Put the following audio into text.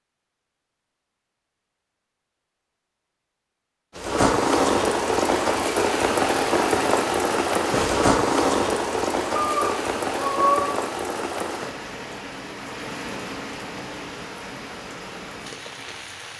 (no speech)